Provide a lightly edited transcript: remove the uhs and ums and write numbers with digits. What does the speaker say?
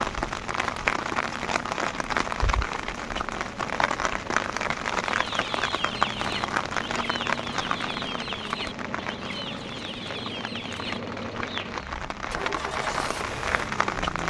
(no speech)